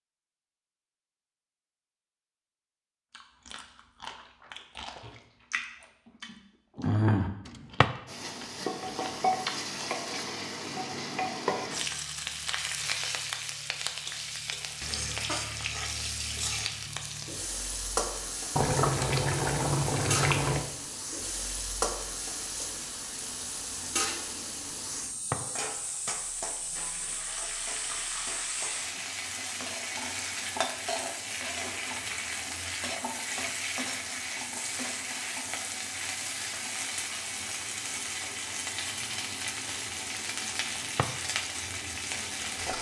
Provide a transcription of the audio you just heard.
(no speech)